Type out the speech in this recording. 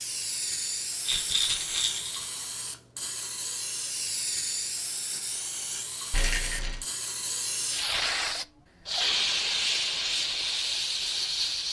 (no speech)